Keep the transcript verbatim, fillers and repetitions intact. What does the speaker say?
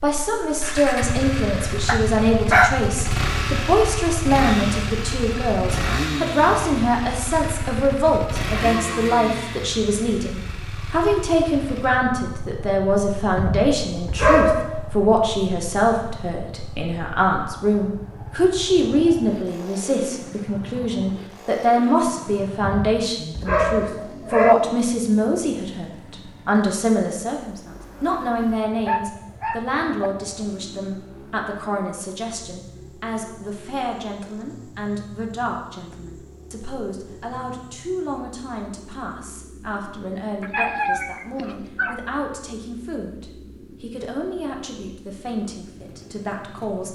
By some mysterious influence which she was unable to trace, the boisterous merriment of the two girls had roused in her a sense of revolt against the life that she was leading. Having taken for granted that there was a foundation in truth for what she herself had heard in her aunt's room, could she reasonably resist the conclusion that there must be a foundation in truth for what Missus Mosey had heard under similar circumstances? Not knowing their names, the landlord distinguished them, at the coroner's suggestion, as the fair gentleman and the dark gentleman. Supposed allowed too long a time to pass after an early breakfast that morning without taking food. He could only attribute the fainting fit to that cause,